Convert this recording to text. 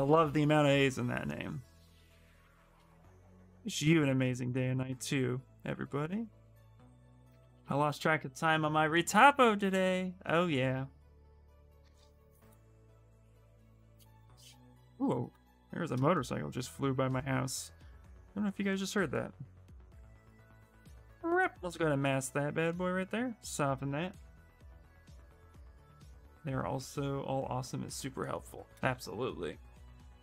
I love the amount of A's in that name. Wish you an amazing day and night too, everybody. I lost track of time on my retapo today. Oh yeah. Ooh, there's a motorcycle just flew by my house. I don't know if you guys just heard that. Let's go ahead and mask that bad boy right there. Soften that. They're also all awesome and super helpful. Absolutely.